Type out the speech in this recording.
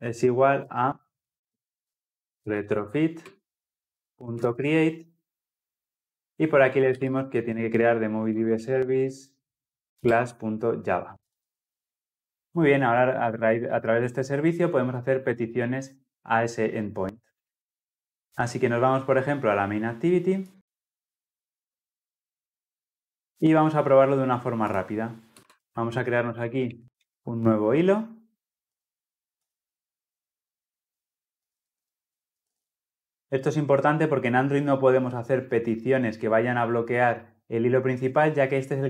es igual a retrofit.create y por aquí le decimos que tiene que crear de MongoDB service class.java. Muy bien, ahora a través de este servicio podemos hacer peticiones a ese endpoint. Así que nos vamos, por ejemplo, a la main activity y vamos a probarlo de una forma rápida. Vamos a crearnos aquí un nuevo hilo. Esto es importante porque en Android no podemos hacer peticiones que vayan a bloquear el hilo principal, ya que este es